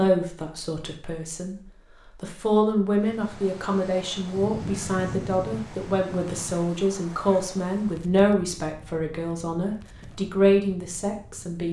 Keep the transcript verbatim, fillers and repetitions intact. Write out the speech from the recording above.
loathe that sort of person. The fallen women off the accommodation walk beside the Dodder that went with the soldiers and coarse men with no respect for a girl's honour, degrading the sex and being